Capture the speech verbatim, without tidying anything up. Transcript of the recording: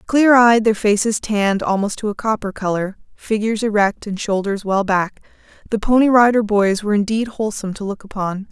Clear-eyed, their faces tanned almost to a copper color, figures erect and shoulders well back, the Pony Rider Boys were indeed wholesome to look upon.